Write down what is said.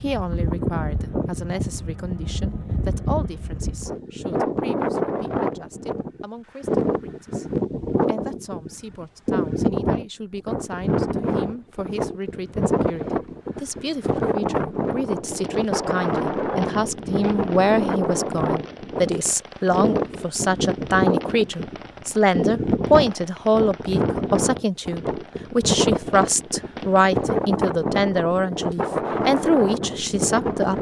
He only required, as a necessary condition, that all differences should previously be adjusted among Christian princes, and that some seaport towns in Italy should be consigned to him for his retreat and security. This beautiful creature greeted Citrinus kindly and asked him where he was going. That is, long for such a tiny creature, slender, pointed hollow beak of sucking tube, which she thrust right into the tender orange leaf, and through which she sucked up